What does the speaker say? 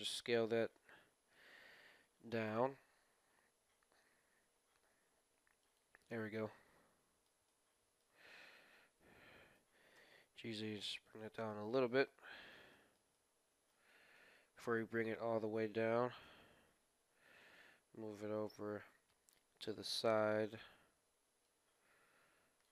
Just scale that down. There we go. Just bring that down a little bit before you bring it all the way down. Move it over to the side